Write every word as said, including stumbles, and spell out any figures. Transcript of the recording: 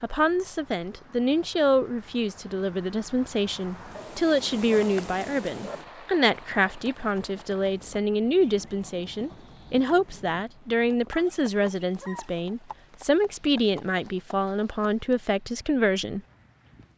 Upon this event, the nuncio refused to deliver the dispensation till it should be renewed by Urban, and that crafty pontiff delayed sending a new dispensation, in hopes that, during the prince's residence in Spain, some expedient might be fallen upon to effect his conversion.